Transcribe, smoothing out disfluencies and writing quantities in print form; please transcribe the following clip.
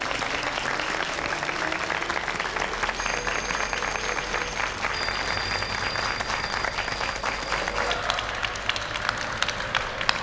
(no speech)